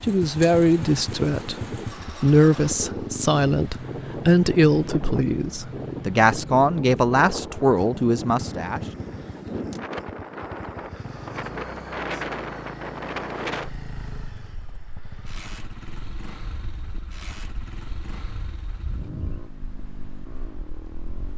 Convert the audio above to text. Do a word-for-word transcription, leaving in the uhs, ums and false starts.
She was very distraught, nervous, silent, and ill to please. The Gascon gave a last twirl to his mustache.